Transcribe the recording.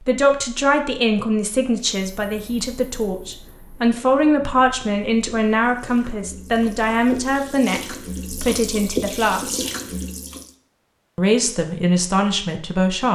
The doctor dried the ink on the signatures by the heat of the torch, unfolding the parchment into a narrower compass than the diameter of the neck, put it into the flask. Raised them in astonishment to Beauchamp.